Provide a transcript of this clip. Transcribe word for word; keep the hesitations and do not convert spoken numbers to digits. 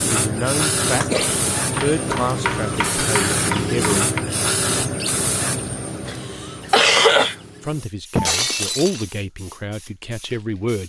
No fat, third-class traffic paid in every. In front of his carriage, where all the gaping crowd could catch every word,